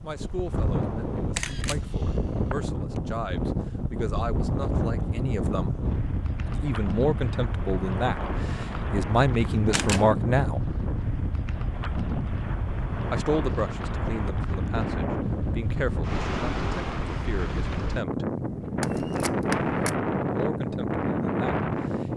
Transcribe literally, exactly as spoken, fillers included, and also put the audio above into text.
My schoolfellows met me with spiteful and merciless jibes, because I was not like any of them. Even more contemptible than that is my making this remark now. I stole the brushes to clean them from the passage, being careful he should not detect me for fear of his contempt. More contemptible than that